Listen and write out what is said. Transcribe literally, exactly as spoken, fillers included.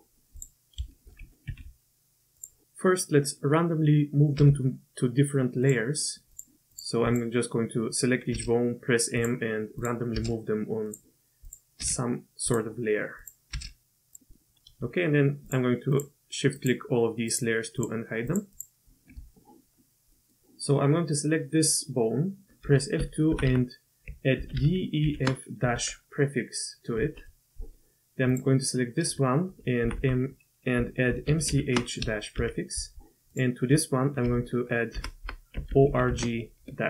First, let's randomly move them to, to different layers. So I'm just going to select each bone, press M, and randomly move them on some sort of layer. Okay, and then I'm going to shift click all of these layers to unhide them. So I'm going to select this bone, press F two, and add D E F dash prefix to it. Then I'm going to select this one and M and add M C H dash prefix. And to this one, I'm going to add O R G dash